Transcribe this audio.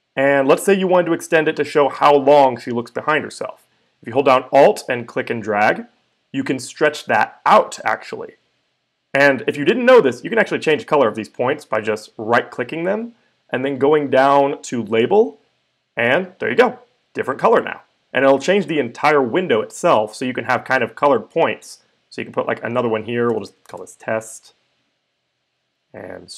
And let's say you wanted to extend it to show how long she looks behind herself. If you hold down Alt and click and drag, you can stretch that out actually. And if you didn't know this, you can actually change the color of these points by just right-clicking them and then going down to Label, and there you go, different color now. And it'll change the entire window itself so you can have kind of colored points. So you can put like another one here, we'll just call this Test, and